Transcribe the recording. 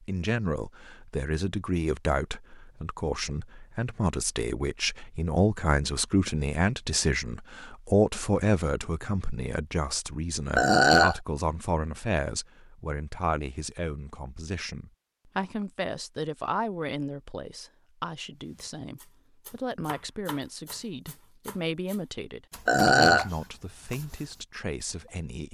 In general, there is a degree of doubt and caution and modesty which, in all kinds of scrutiny and decision, ought for ever to accompany a just reasoner. The articles on foreign affairs were entirely his own composition. I confess that if I were in their place, I should do the same. But let my experiment succeed. It may be imitated. There is not the faintest trace of any